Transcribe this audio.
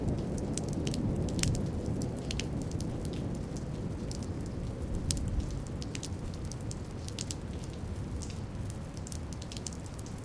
(no speech)